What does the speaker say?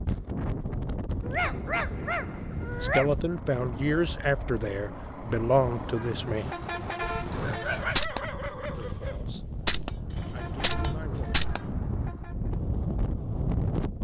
Skeleton found years after there belonged to this man.